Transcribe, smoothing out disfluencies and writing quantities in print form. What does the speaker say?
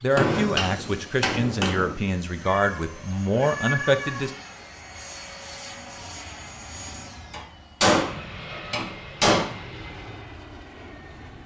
There are few acts which Christians and Europeans regard with more unaffected disdain.